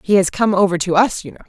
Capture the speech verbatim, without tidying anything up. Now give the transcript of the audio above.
He has come over to us, you know.